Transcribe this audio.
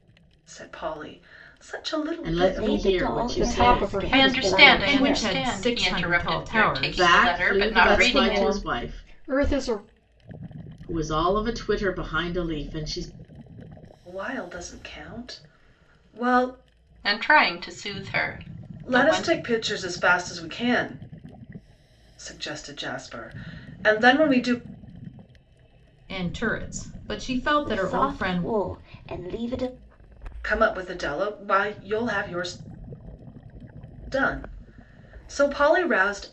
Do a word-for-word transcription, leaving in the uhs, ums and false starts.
said Polly. Such a little and bit. Let me hear what you said. I understand, I understand, he interrupted Peter, taking the letter, but not reading it. His wife, Earth is a... who was all of a twitter behind a leaf, and she's... A while doesn't count. Well... And trying to soothe her. Let us take pictures as fast as we can, suggested Jasper. And then when we do... And turrets. But she felt that her old friend... Wool and leave it... A... Come up with Adela, why, you'll have yours done. So Polly roused